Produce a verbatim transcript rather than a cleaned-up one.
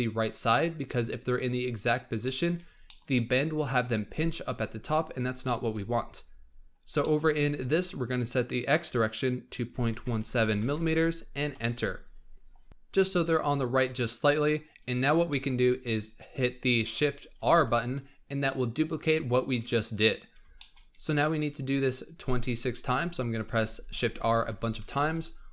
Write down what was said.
the right side, because if they're in the exact position, the bend will have them pinch up at the top, and that's not what we want. So over in this, we're going to set the X direction to zero point one seven millimeters and enter. Just so they're on the right just slightly. And now what we can do is hit the Shift R button, and that will duplicate what we just did. So now we need to do this twenty-six times. So I'm going to press Shift R a bunch of times,